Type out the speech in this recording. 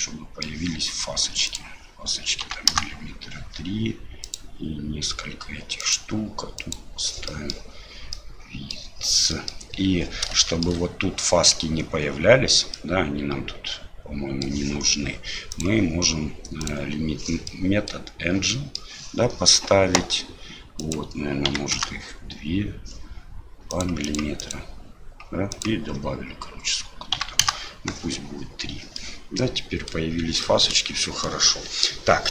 чтобы появились фасочки. Фасочки там миллиметра 3 и несколько этих штук. А тут поставим виц. И чтобы вот тут фаски не появлялись, да, они нам тут, по-моему, не нужны, мы можем лимит метод engine, да, поставить. Вот, наверное, может их 2 по миллиметра. Да, и добавили, короче, сколько-то там. Ну, пусть будет 3. Да, теперь появились фасочки, все хорошо. Так.